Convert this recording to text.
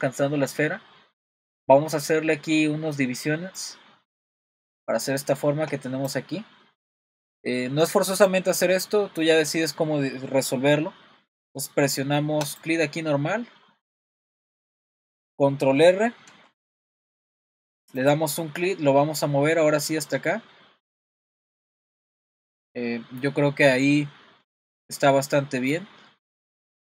cancelando la esfera. Vamos a hacerle aquí unas divisiones para hacer esta forma que tenemos aquí. No es forzosamente hacer esto, tú ya decides cómo resolverlo. Entonces presionamos clic aquí normal, control R, le damos un clic, lo vamos a mover ahora sí hasta acá. Yo creo que ahí está bastante bien.